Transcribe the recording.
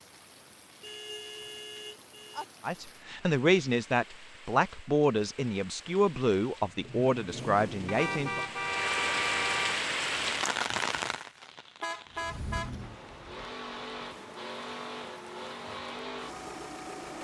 And the reason is that black borders in the obscure blue of the order described in the 18th...